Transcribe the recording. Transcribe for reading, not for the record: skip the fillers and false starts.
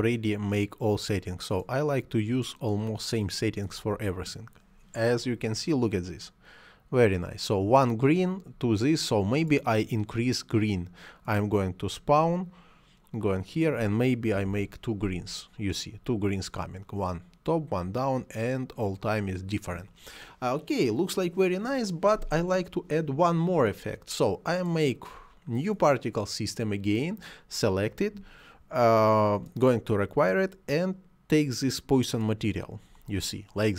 already make all settings, so I like to use almost same settings for everything. As you can see, look at this. Very nice. So 1 green to this, so maybe I increase green. I'm going to spawn, going here, and maybe I make 2 greens. You see, 2 greens coming, 1 top, 1 down, and all time is different. Okay, looks like very nice, but I like to add one more effect. So I make new particle system again, select it, going to require it, and take this poison material. You see, like